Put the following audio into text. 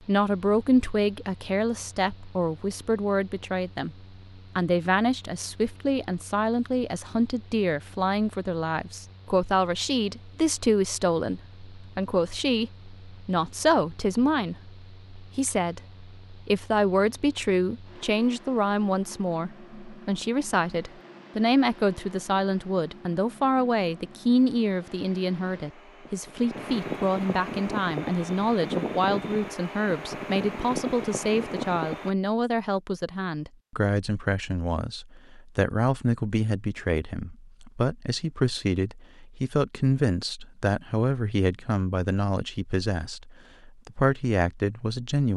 Not a broken twig, a careless step, or a whispered word betrayed them, and they vanished as swiftly and silently as hunted deer flying for their lives. Quoth Al-Rashid, "This too is stolen." And quoth she, "Not so, 'tis mine." He said, "If thy words be true, change the rhyme once more." And she recited. The name echoed through the silent wood, and though far away, the keen ear of the Indian heard it. His fleet feet brought him back in time, and his knowledge of wild roots and herbs made it possible to save the child when no other help was at hand. Gride's impression was that Ralph Nickleby had betrayed him, but as he proceeded, he felt convinced that, however he had come by the knowledge he possessed, the part he acted was a genuine